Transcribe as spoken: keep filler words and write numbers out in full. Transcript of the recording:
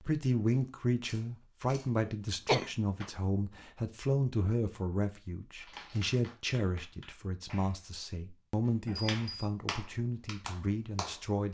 Pretty winged creature, frightened by the destruction of its home, had flown to her for refuge, and she had cherished it for its master's sake. The moment Yvonne found opportunity to read and destroy